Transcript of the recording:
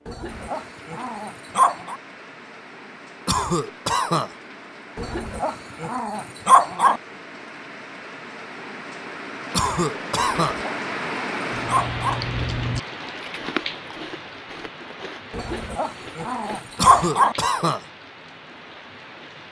(no speech)